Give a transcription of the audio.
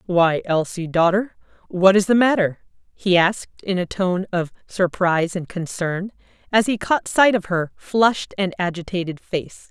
"Why, Elsie, daughter, what is the matter?" he asked in a tone of surprise and concern, as he caught sight of her flushed and agitated face.